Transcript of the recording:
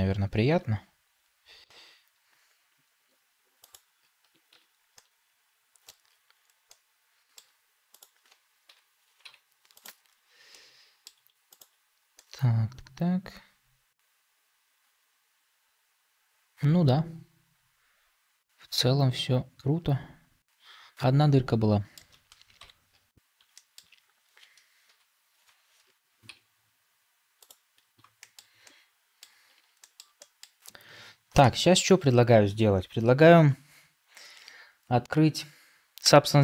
наверное, приятно. Так. Ну да. В целом все круто. Одна дырка была. Так, сейчас что предлагаю сделать? Предлагаю открыть Substance